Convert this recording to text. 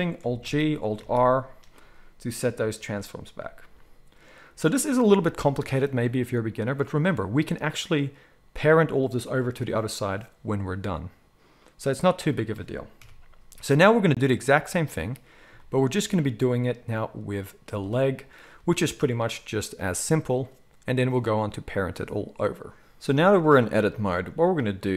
Alt-G, Alt-R to set those transforms back. So this is a little bit complicated maybe if you're a beginner, but remember, we can actually parent all of this over to the other side when we're done. So it's not too big of a deal. So now we're going to do the exact same thing, but we're just going to be doing it now with the leg, which is pretty much just as simple. And then we'll go on to parent it all over. So now that we're in edit mode, what we're going to do